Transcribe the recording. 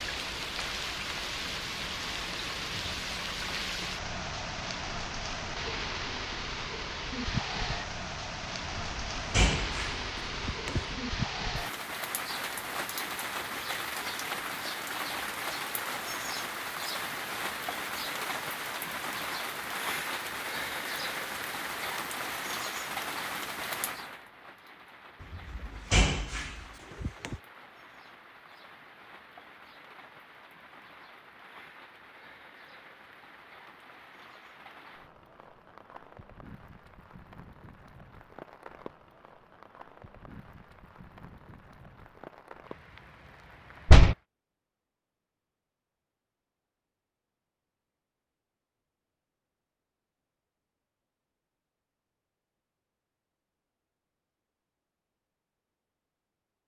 (no speech)